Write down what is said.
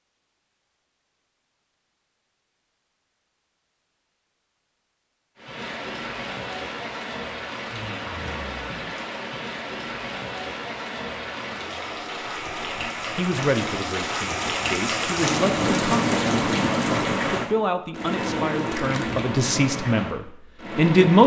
He was ready for the great chief's escape. He was like the Congress after an election to fill out the unexpired term of a deceased member. And did most